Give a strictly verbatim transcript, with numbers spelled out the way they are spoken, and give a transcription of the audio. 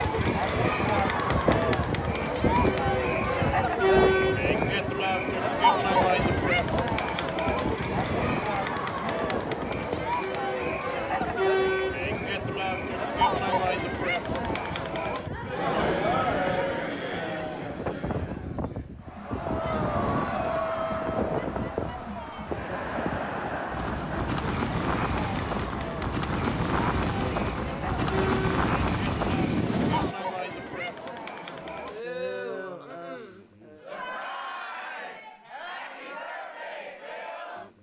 (no speech)